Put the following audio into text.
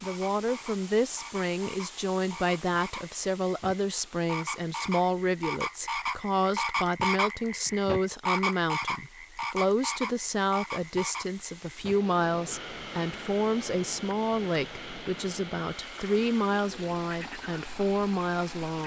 The water from this spring is joined by that of several other springs and small rivulets, caused by the melting snows on the mountain, flows to the south a distance of a few miles, and forms a small lake which is about 3 miles wide and 4 miles long.